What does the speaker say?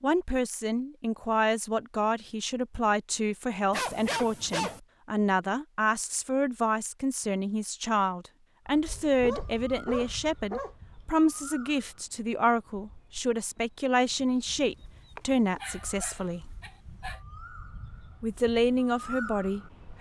One person inquires what god he should apply to for health and fortune. Another asks for advice concerning his child. And a third, evidently a shepherd, promises a gift to the oracle should a speculation in sheep turn out successfully. With the leaning of her body,